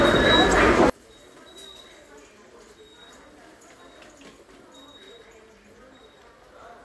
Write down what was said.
(no speech)